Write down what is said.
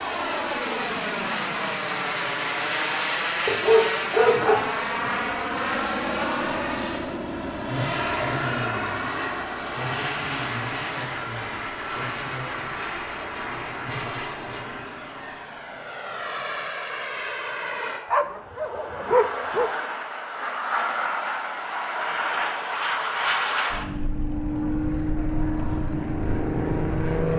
(no speech)